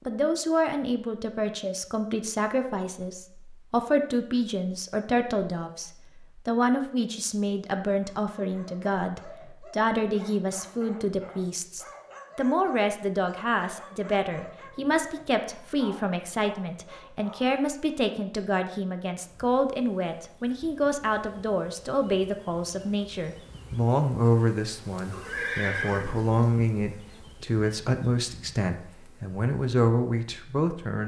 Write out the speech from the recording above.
But those who are unable to purchase complete sacrifices offer 2 pigeons or turtle doves, the one of which is made a burnt offering to God, the other they give as food to the priests. The more rest the dog has, the better. He must be kept free from excitement, and care must be taken to guard him against cold and wet when he goes out of doors to obey the calls of nature. Long over this one, therefore prolonging it to its utmost extent, and when it was over we both turned